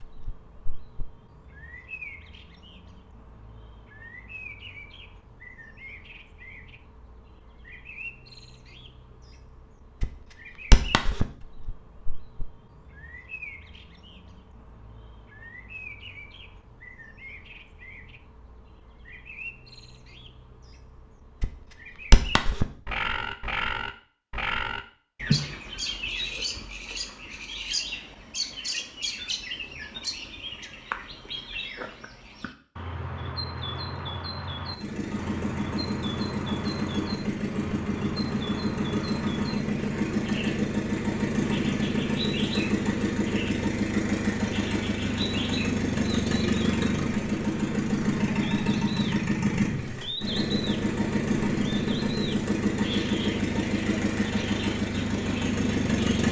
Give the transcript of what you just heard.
(no speech)